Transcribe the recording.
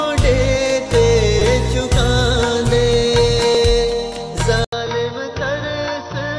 (no speech)